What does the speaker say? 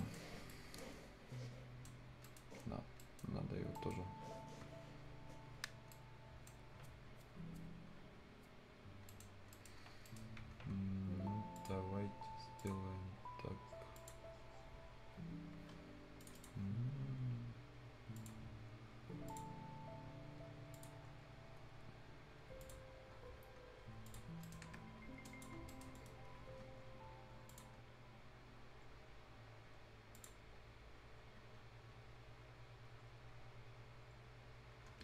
Да, надо его тоже. Давайте сделаем так.